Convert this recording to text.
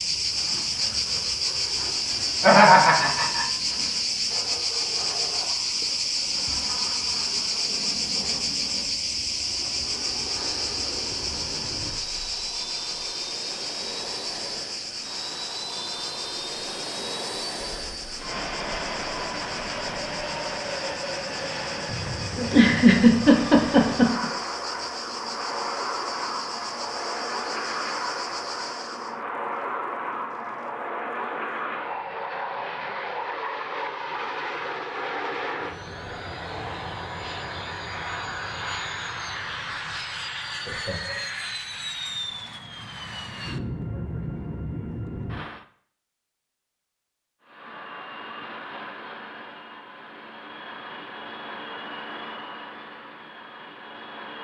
(no speech)